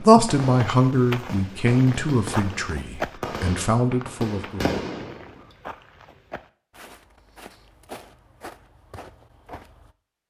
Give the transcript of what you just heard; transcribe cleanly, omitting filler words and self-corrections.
Thus in my hunger we came to a fig tree, and found it full of gold.